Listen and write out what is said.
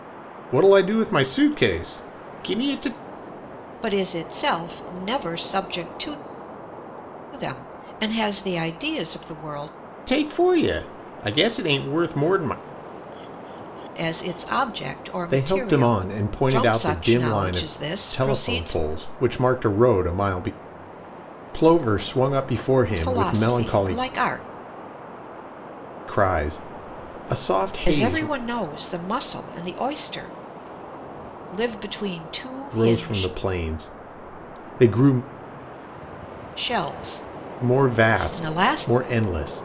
What'll I do with my suitcase? Give me it to... But is itself never subject to them, and has the ideas of the world... Take for you. I guess it ain't worth more than my... as its object or material. They helped him on and pointed out the dim line of telephone poles, which marked a road a mile beyond. Plover swung up before him with melancholy like art. Cries. A soft haze... As everyone knows, the mussel and the oyster live between two rose from the plains. They grew shells, more vast, more endless.